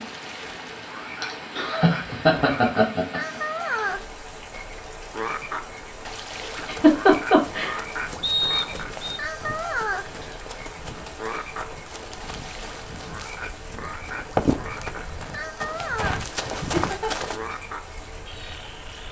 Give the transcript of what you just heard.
(no speech)